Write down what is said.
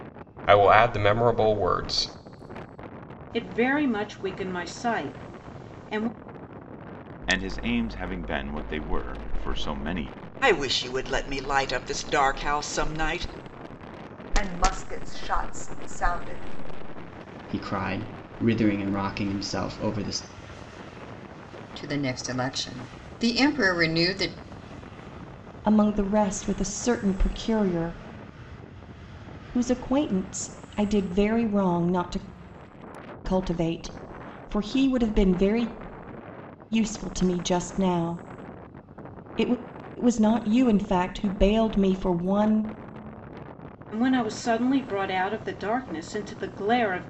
I will add the memorable words. It very much weakened my sight. And his aims having been what they were for so many. I wish you would let me light up this dark house some night. And muskets' shots sounded. He cried, writhing and rocking himself over this. To the next election, the emperor renewed the. Among the rest with a certain procurator, whose acquaintance I did very wrong not to cultivate, for he would have been very useful to me just now. It was not you, in fact, who bailed me for one. And when I was suddenly brought out of the darkness into the glare of